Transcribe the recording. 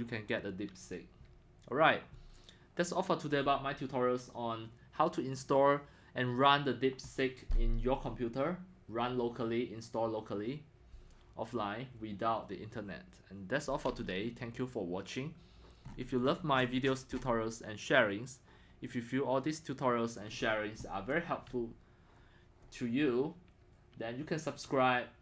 you can get a DeepSeek. Alright, that's all for today about my tutorials on how to install and run the DeepSeek in your computer, run locally, install locally, offline, without the internet. And that's all for today. Thank you for watching. If you love my videos, tutorials, and sharings, if you feel all these tutorials and sharings are very helpful to you, then you can subscribe